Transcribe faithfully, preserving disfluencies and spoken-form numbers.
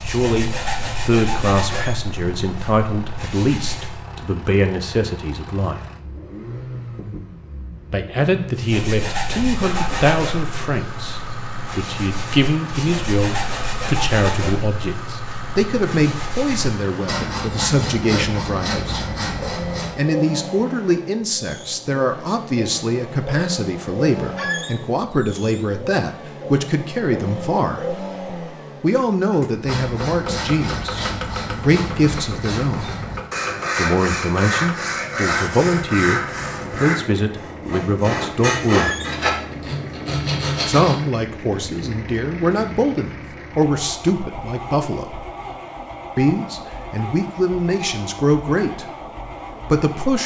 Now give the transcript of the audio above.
Surely, third-class passenger is entitled at least to the bare necessities of life. They added that he had left two hundred thousand francs, which he had given in his will to charitable objects. They could have made poison their weapon for the subjugation of rivals. And in these orderly insects, there are obviously a capacity for labor, and cooperative labor at that, which could carry them far. We all know that they have a Marx genius, great gifts of their own. For more information, or to volunteer, please visit LibriVox dot org. Some, like horses and deer, were not bold enough, or were stupid like buffalo. Trees and weak little nations grow great, but the push